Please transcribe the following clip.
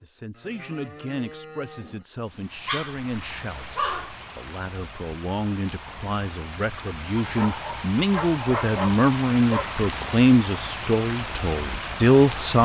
The sensation again expresses itself in shuddering and shouts, the latter prolonged into cries of retribution, mingled with that murmuring which proclaims a story told. Still